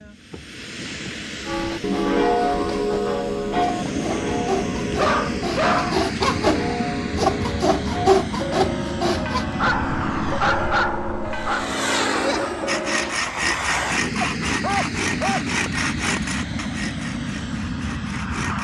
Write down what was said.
(no speech)